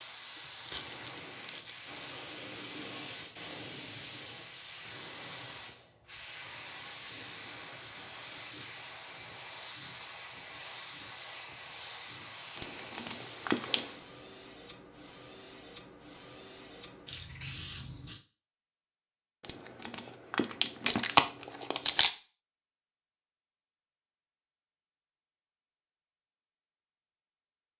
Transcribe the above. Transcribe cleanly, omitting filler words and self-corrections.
(no speech)